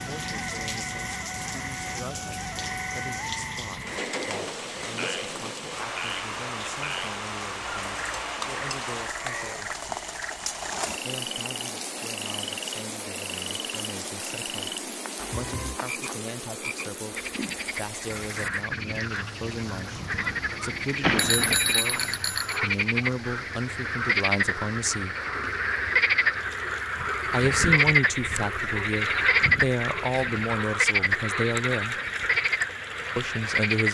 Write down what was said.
portraits are in a sense students throughout everyone's thought that unless responsible actions were done in some form or any other things, will undergo a temporary institution. They are thousands of square miles of sandy desert land with formations set apart, much of the Arctic and Antarctic Circle, vast areas of mountain land and frozen marsh, secluded reserves of forest, and innumerable, unfrequented lines upon the sea. I have seen one or two fat people here. They are all the more noticeable because they are rare. Oceans under his